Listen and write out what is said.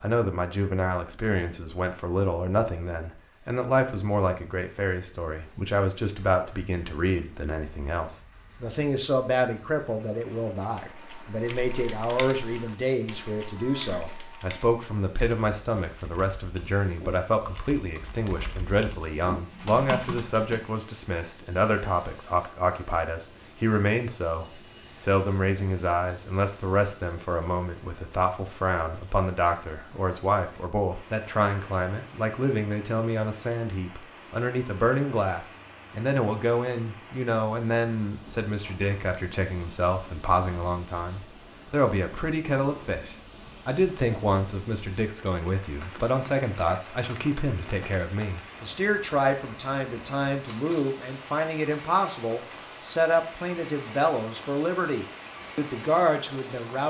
I know that my juvenile experiences went for little or nothing then, and that life was more like a great fairy story, which I was just about to begin to read, than anything else. The thing is so badly crippled that it will die, but it may take hours or even days for it to do so. I spoke from the pit of my stomach for the rest of the journey, but I felt completely extinguished and dreadfully young. Long after the subject was dismissed and other topics occupied us, he remained so, seldom raising his eyes, unless to rest them for a moment with a thoughtful frown upon the doctor, or his wife, or both. That trying climate, like living, they tell me, on a sand heap, underneath a burning glass. And then it will go in, and then, said Mr. Dick after checking himself and pausing a long time, there'll be a pretty kettle of fish. I did think once of Mr. Dick's going with you, but on second thoughts, I shall keep him to take care of me. The steer tried from time to time to move, and finding it impossible, set up plaintive bellows for liberty. With the guards who had been routed